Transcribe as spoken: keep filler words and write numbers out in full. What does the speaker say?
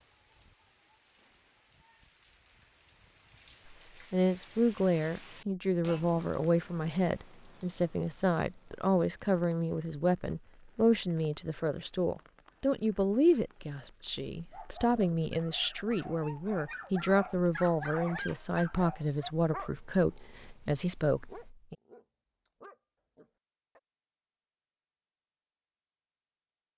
And in its blue glare, he drew the revolver away from my head, and stepping aside, but always covering me with his weapon, motioned me to the further stool. "Don't you believe it?" gasped she. Stopping me in the street where we were, he dropped the revolver into a side pocket of his waterproof coat. As he spoke,